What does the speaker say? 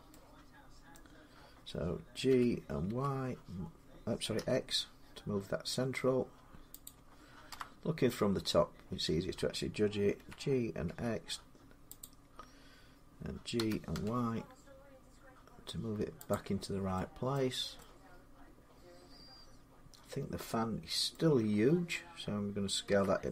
So G and Y, X to move that central. Looking from the top, it's easier to actually judge it. G and X, and G and Y to move it back into the right place. I think the fan is still huge, so I'm going to scale that